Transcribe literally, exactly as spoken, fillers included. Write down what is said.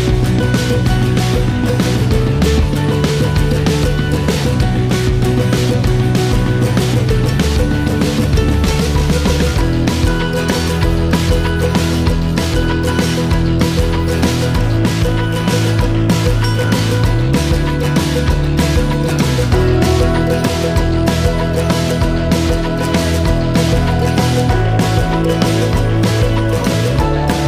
(no speech)